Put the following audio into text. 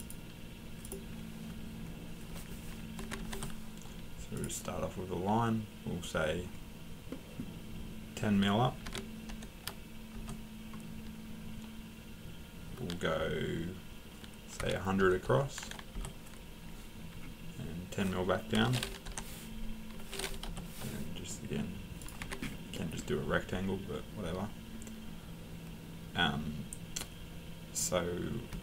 So we'll start off with a line. We'll say 10 mil up. We'll go say 100 across and 10 mil back down. And just again, you can just do a rectangle, but whatever. So